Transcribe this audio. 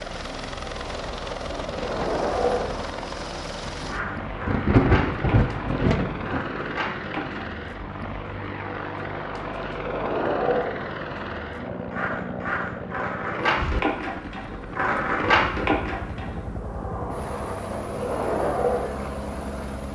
(no speech)